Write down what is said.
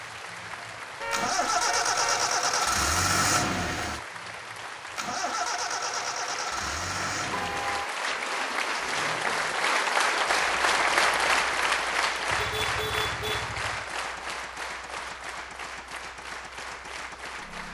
(no speech)